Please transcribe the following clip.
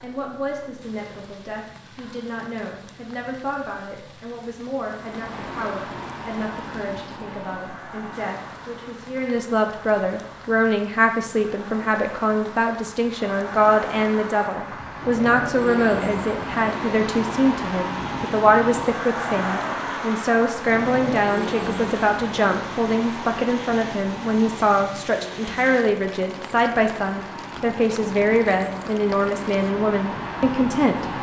And what was this inevitable death he did not know, had never thought about it, and what was more, had not the power, had not the courage to think about it. And death, which was here in this loved brother, groaning, half asleep, and from habit calling without distinction on God and the devil, was not so remote as it had hitherto seemed to him, but the water was thick with sand. And so, scrambling down, Jacob was about to jump, holding his bucket in front of him, when he saw, stretched entirely rigid, side by side, their faces very red, an enormous man and woman, and content,